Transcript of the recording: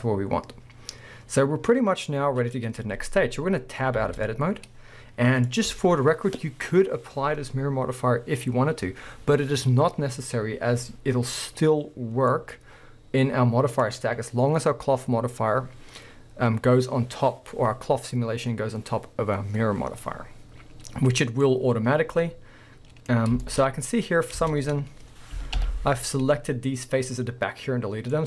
what we want. So we're pretty much now ready to get into the next stage. So we're going to tab out of edit mode. And just for the record, you could apply this mirror modifier if you wanted to, but it is not necessary, as it'll still work in our modifier stack as long as our cloth modifier goes on top, or our cloth simulation goes on top of our mirror modifier, which it will automatically. So I can see here, for some reason, I've selected these faces at the back here and deleted them.